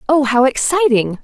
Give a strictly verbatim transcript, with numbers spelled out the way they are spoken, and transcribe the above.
Oh, how exciting!